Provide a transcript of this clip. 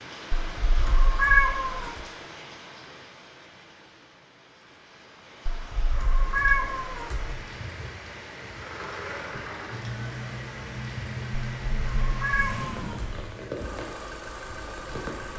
(no speech)